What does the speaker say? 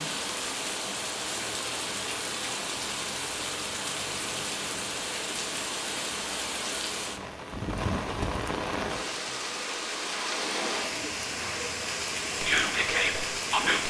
Use the cable.